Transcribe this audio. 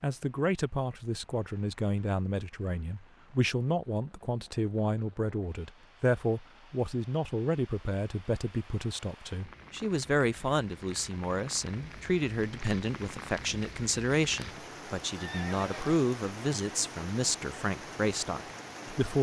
As the greater part of this squadron is going down the Mediterranean, we shall not want the quantity of wine or bread ordered. Therefore, what is not already prepared had better be put a stop to. She was very fond of Lucy Morris, and treated her dependent with affectionate consideration, but she did not approve of visits from Mr. Frank Greystock. Before